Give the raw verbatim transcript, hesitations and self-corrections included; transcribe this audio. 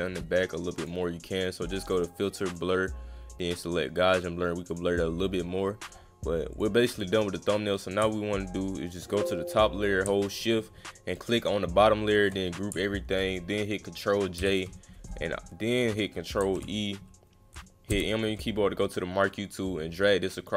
on the back a little bit more, you can. So just go to filter, blur, then select Gaussian blur. We can blur that a little bit more, but we're basically done with the thumbnail. So now what we want to do is just go to the top layer, hold shift and click on the bottom layer, then group everything, then hit control J and then hit control E, hit M on your keyboard to go to the marquee tool and drag this across